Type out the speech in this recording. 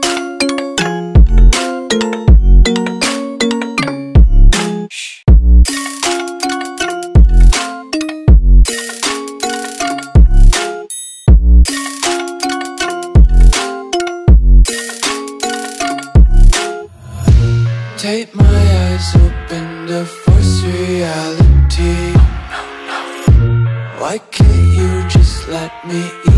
Take my eyes open to force reality. Why can't you just let me